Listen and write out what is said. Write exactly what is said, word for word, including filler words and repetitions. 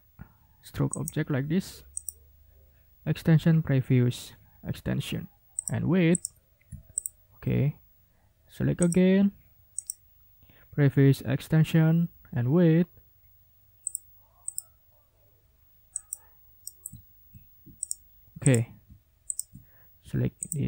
stroke object like this, extension previous extension, and wait. Okay, select again, previous extension, and wait. Okay, select this.